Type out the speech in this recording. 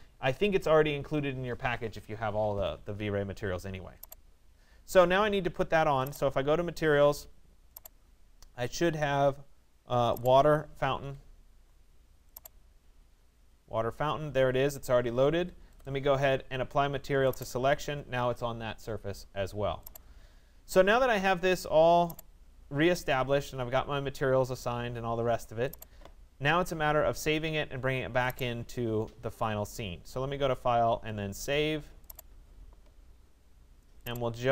I think it's already included in your package if you have all the V-Ray materials anyway. So now I need to put that on. So if I go to materials, I should have water fountain. Water fountain, there it is. It's already loaded. Let me go ahead and apply material to selection. Now it's on that surface as well. So now that I have this all reestablished and I've got my materials assigned and all the rest of it, now it's a matter of saving it and bringing it back into the final scene. So let me go to File and then Save. And we'll just